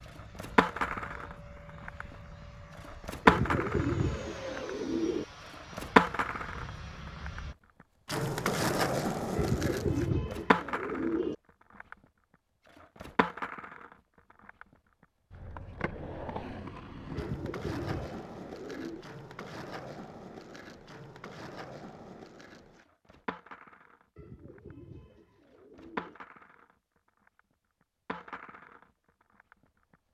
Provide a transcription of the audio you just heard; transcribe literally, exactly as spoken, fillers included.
(no speech)